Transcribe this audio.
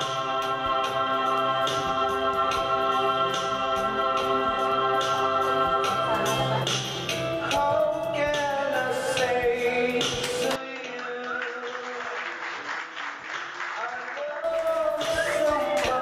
(no speech)